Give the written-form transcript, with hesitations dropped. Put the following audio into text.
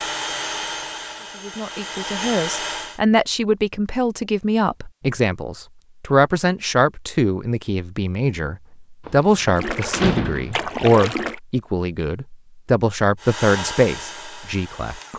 was not equal to hers, and that she would be compelled to give me up. Examples. To represent sharp 2 in the key of B major, double sharp the C degree, or equally good, double sharp the 3rd space, G clef.